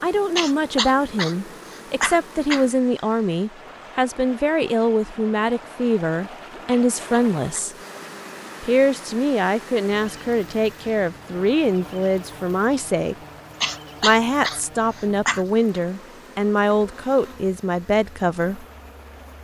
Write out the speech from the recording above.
I don't know much about him, except that he was in the army, has been very ill with rheumatic fever, and is friendless. 'Pears to me I couldn't ask her to take care of 3 invalids for my sake. My hat's stopping up the winder, and my old coat is my bed cover.